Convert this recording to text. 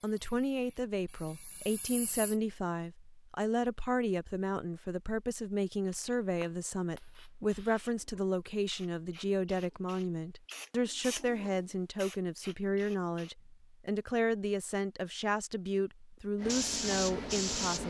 On the 28th of April, 1875, I led a party up the mountain for the purpose of making a survey of the summit, with reference to the location of the geodetic monument. Others shook their heads in token of superior knowledge, and declared the ascent of Shasta Butte through loose snow impossible.